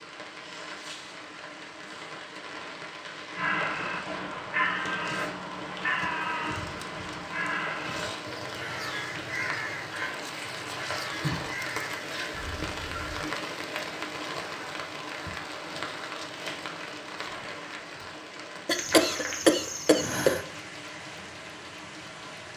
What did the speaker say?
(no speech)